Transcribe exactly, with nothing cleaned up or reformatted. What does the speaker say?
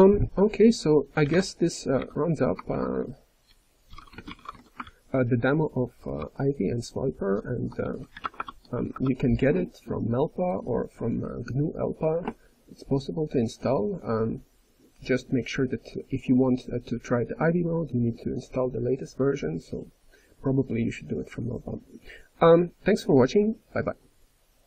Um, okay, so I guess this uh, rounds up uh, uh, the demo of uh, Ivy and Swiper, and uh, um, you can get it from Melpa or from uh, G N U Elpa. It's possible to install. Um, just make sure that if you want uh, to try the Ivy mode, you need to install the latest version, so probably you should do it from Melpa. Um, thanks for watching, bye bye.